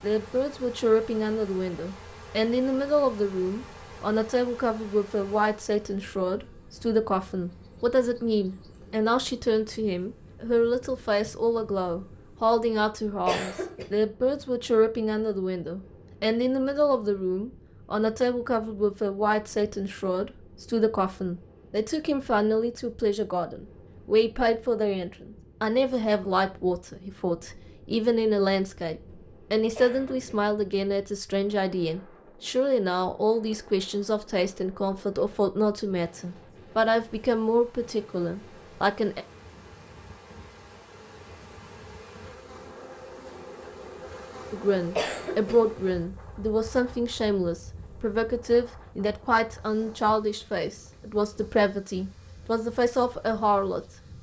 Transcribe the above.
The birds were chirruping under the window, and in the middle of the room, on a table covered with a white satin shroud, stood a coffin. "What does it mean?" And now she turned to him, her little face all aglow, holding out her arms. The birds were chirruping under the window, and in the middle of the room, on a table covered with a white satin shroud, stood a coffin. They took him finally to a pleasure garden, where he paid for their entrance. "I never have liked water," he thought, "even in a landscape." And he suddenly smiled again at a strange idea. Surely now all these questions of taste and comfort ought not to matter. But I've become more particular, like an grin, a broad grin. There was something shameless, provocative in that quite unchildish face. It was depravity. It was the face of a harlot.